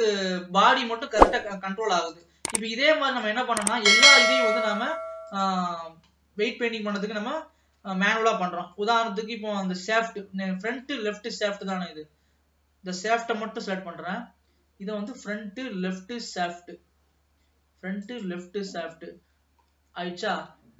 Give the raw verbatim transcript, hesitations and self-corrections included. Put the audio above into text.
பாடி மட்டும் கரெக்டா கண்ட்ரோல் ஆகுது. இப்போ இதே மாதிரி நம்ம என்ன பண்ணோம்னா எல்லா இதையும் வந்து நம்ம வெயிட் பெயிண்டிங் பண்ணதுக்கு நம்ம மேனுவலா பண்றோம். உதாரணத்துக்கு இப்போ அந்த ஷாஃப்ட் ஃப்ரண்ட் லெஃப்ட் ஷாஃப்ட் தானே இது, இந்த ஷாஃப்ட்டை மட்டும் செலக்ட் பண்றேன். இதை வந்து front left shaft front left shaft ஆயிடுச்சா.